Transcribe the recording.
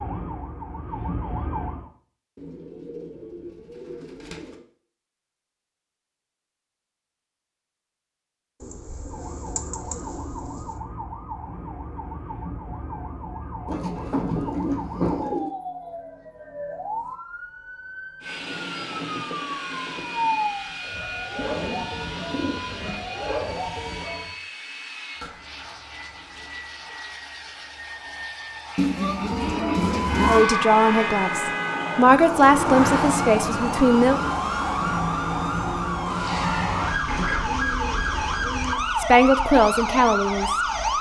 Hurried to draw on her gloves. Margaret's last glimpse of his face was between milk-spangled quills and calla lilies.